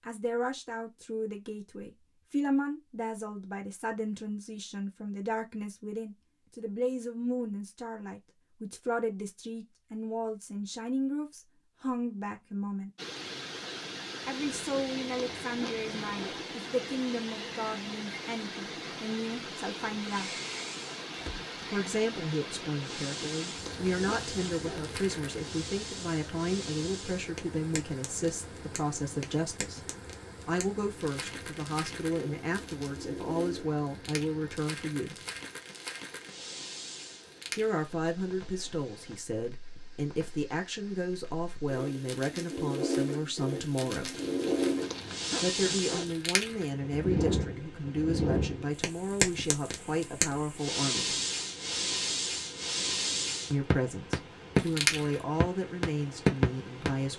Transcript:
as they rushed out through the gateway. Philammon, dazzled by the sudden transition from the darkness within to the blaze of moon and starlight, which flooded the street and walls and shining roofs, hung back a moment. Every soul in Alexandria is mine. If the kingdom of God means anything, then you shall find it out. For example, he explained carefully, we are not tender with our prisoners if we think that by applying a little pressure to them we can assist the process of justice. I will go first to the hospital, and afterwards, if all is well, I will return for you. Here are 500 pistoles, he said, and if the action goes off well, you may reckon upon a similar sum tomorrow. Let there be only one man in every district who can do as much, and by tomorrow we shall have quite a powerful army in your presence, to employ all that remains to me in pious